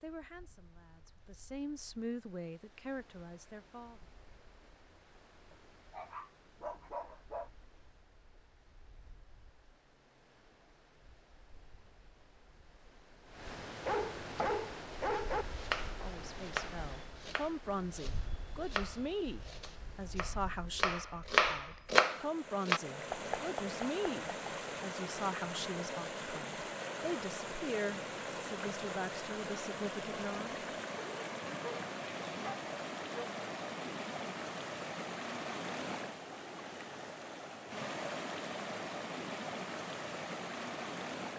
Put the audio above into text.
They were handsome lads, with the same smooth way that characterized their father. Olive's face fell. Come, Phronsie. Goodness me! As you saw how she was occupied. Come, Phronsie. Goodness me! As you saw how she was occupied. They disappear, said Mr. Baxter with a significant nod.